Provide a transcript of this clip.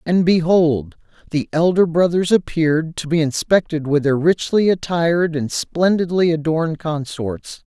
And behold, the elder brothers appeared to be inspected with their richly attired and splendidly adorned consorts.